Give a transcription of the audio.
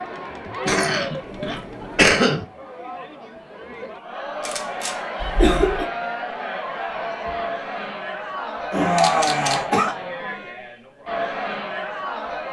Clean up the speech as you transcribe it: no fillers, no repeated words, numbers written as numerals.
(no speech)